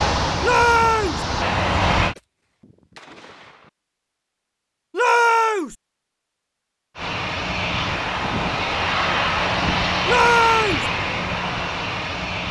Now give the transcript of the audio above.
(no speech)